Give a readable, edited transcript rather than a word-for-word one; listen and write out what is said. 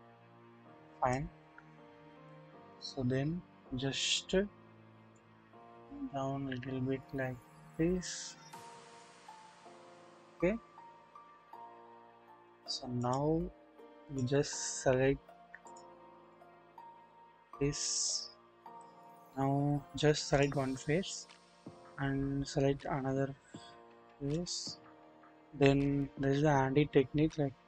Fine. So then just down a little bit like this. Okay. So now you just select this. Now just select one face and select another face. Then there is the anti technique, like